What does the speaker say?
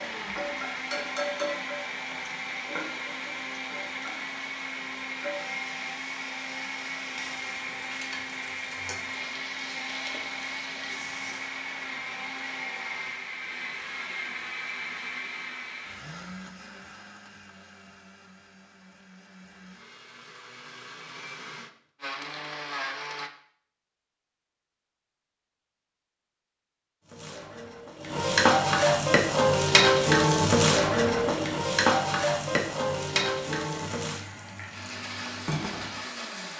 (no speech)